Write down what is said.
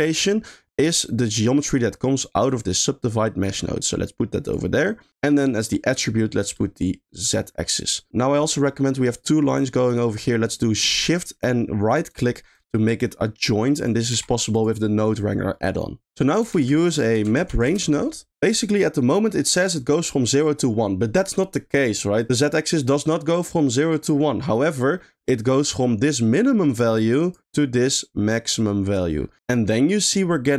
is the geometry that comes out of this subdivide mesh node. So let's put that over there. And then as the attribute, let's put the z-axis. Now I also recommend we have 2 lines going over here. Let's do shift and right click to make it adjoint. And this is possible with the Node Wrangler add-on. So now if we use a map range node, basically at the moment it says it goes from 0 to 1, but that's not the case, right? The z-axis does not go from 0 to 1. However, it goes from this minimum value to this maximum value. And then you see we're getting